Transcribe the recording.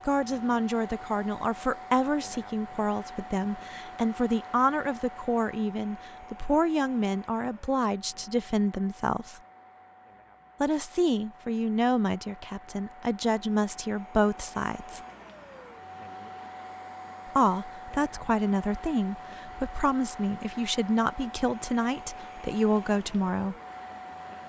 guards of Monsieur the Cardinal are forever seeking quarrels with them, and for the honor of the corps even, the poor young men are obliged to defend themselves. Let us see, for you know, my dear Captain, a judge must hear both sides." "Ah, that's quite another thing. But promise me, if you should not be killed tonight, that you will go tomorrow."